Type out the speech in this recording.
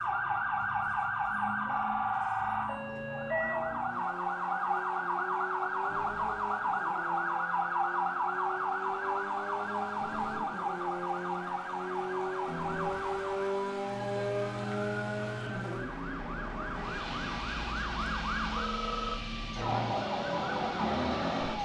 (no speech)